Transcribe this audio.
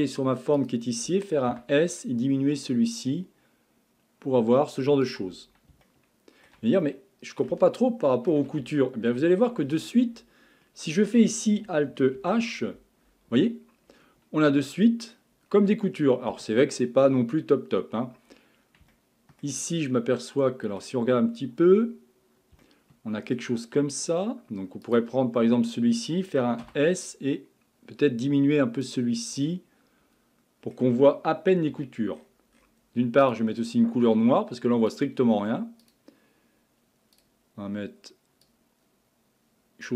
sur ma forme qui est ici, faire un S et diminuer celui-ci pour avoir ce genre de choses. Vous allez dire, mais je ne comprends pas trop par rapport aux coutures. Eh bien, vous allez voir que de suite, si je fais ici Alt H, vous voyez, on a de suite comme des coutures. Alors c'est vrai que ce n'est pas non plus top, hein. Ici, je m'aperçois que, alors si on regarde un petit peu, on a quelque chose comme ça. Donc on pourrait prendre par exemple celui-ci, faire un S et peut-être diminuer un peu celui-ci pour qu'on voit à peine les coutures. D'une part, je vais mettre aussi une couleur noire parce que là on voit strictement rien. On va mettre